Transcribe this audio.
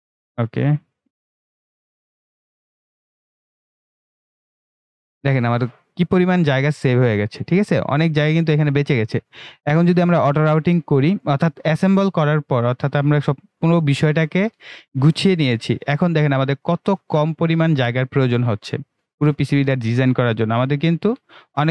ওকে। দেখেন আমার কি পরিমাণ জায়গা সেভ হয়ে গেছে, ঠিক আছে? অনেক জায়গা কিন্তু এখানে বেঁচে গেছে। এখন যদি আমরা অটো রাউটিং করি, অর্থাৎ অ্যাসেম্বল করার পর, অর্থাৎ আমরা পুরো বিষয়টাকে গুছিয়ে নিয়েছি। এখন দেখেন আমাদের কত কম পরিমাণ জায়গার প্রয়োজন হচ্ছে পুরো পিসিবিটা ডিজাইন করার জন্য। আমাদের কিন্তু অনেক